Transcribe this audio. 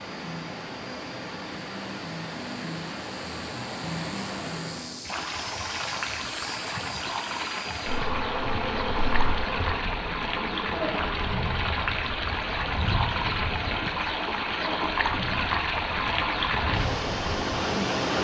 (no speech)